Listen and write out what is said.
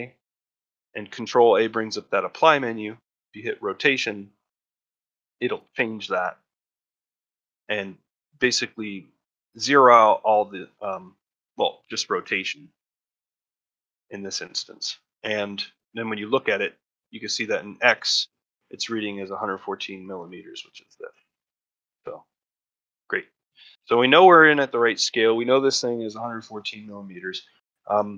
and Control A brings up that apply menu. If you hit rotation, it'll change that and basically zero out all the, well, just rotation in this instance. And then when you look at it, you can see that in X, it's reading as 114 millimeters, which is that. So, great. So we know we're in at the right scale. We know this thing is 114 millimeters.